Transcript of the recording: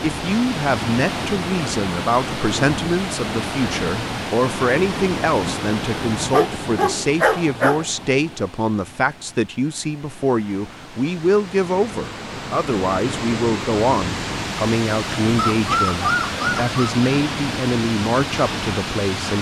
If you have net to reason about presentiments of the future, or for anything else than to consult for the safety of your state upon the facts that you see before you, we will give over. Otherwise we will go on, coming out to engage him, that has made the enemy march up to the place and